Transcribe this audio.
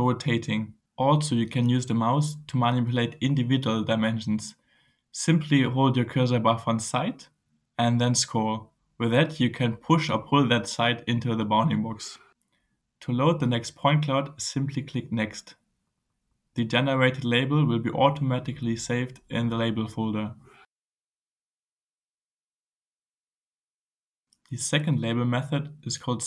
rotating. Also, you can use the mouse to manipulate individual dimensions. Simply hold your cursor above one side and then scroll. With that, you can push or pull that side into the bounding box. To load the next point cloud, simply click Next. The generated label will be automatically saved in the label folder. The second label method is called